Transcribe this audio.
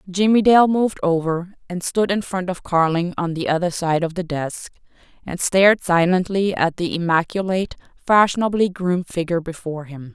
Jimmie Dale moved over and stood in front of Carling on the other side of the desk and stared silently at the immaculate, fashionably groomed figure before him.